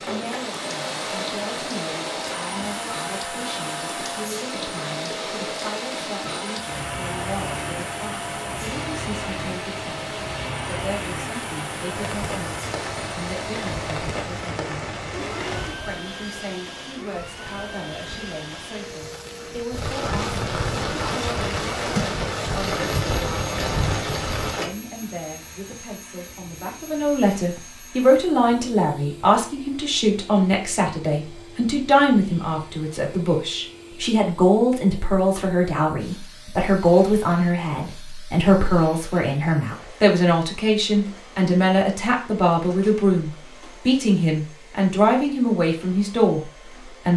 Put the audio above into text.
saying a few words to Arabella as she lay on the sofa. It was all then and there, with a pencil on the back of an old letter, he wrote a line to Larry asking him to shoot on next Saturday and to dine with him afterwards at the Bush. She had gold and pearls for her dowry, but her gold was on her head, and her pearls were in her mouth. There was an altercation, and Amela attacked the barber with a broom, beating him and driving him away from his door.